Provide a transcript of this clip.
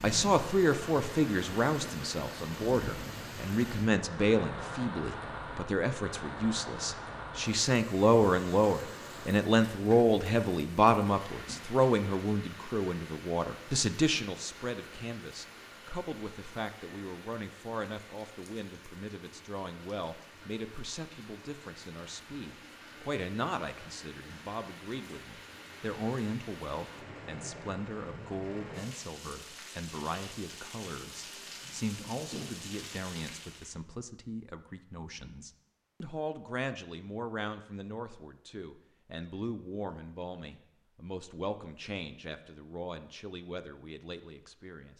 I saw 3 or 4 figures rouse themselves on board her and recommence bailing feebly, but their efforts were useless. She sank lower and lower, and at length rolled heavily bottom upwards, throwing her wounded crew into the water. This additional spread of canvas, coupled with the fact that we were running far enough off the wind to permit of its drawing well, made a perceptible difference in our speed. Quite a knot, I considered, and Bob agreed with me. Their oriental wealth and splendor of gold and silver and variety of colors seemed also to be at variance with the simplicity of Greek notions. It hauled gradually more round from the northward, too, and blew warm and balmy, a most welcome change after the raw and chilly weather we had lately experienced.